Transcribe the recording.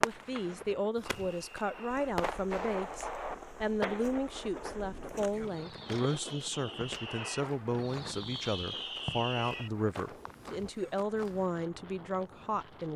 With these, the oldest wood is cut right out from the base, and the blooming shoots left full length. They rose to the surface within several bow lengths of each other, far out in the river. Into elder wine to be drunk hot in